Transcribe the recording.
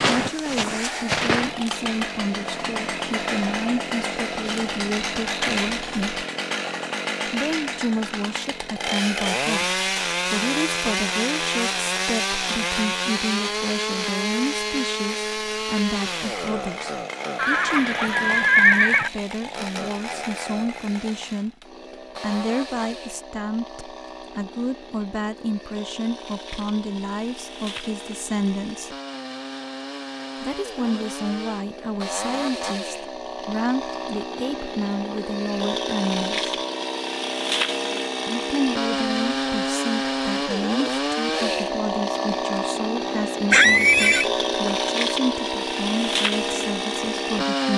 Naturalization is very easily understood if the mind is properly directed toward it. Then you must worship a carnivore head, but it is but a very short step between eating the flesh of their own species and that of others. Each individual can make better or worse his own condition and thereby stamp a good or bad impression upon the lives of his descendants. That is one reason why our scientists rank the ape man with the lower animals. You can readily perceive that the last two of the bodies which your soul has inherited were chosen to perform great services for the human.